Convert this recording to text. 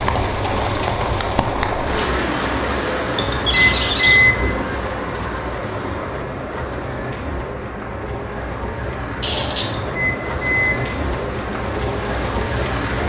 (no speech)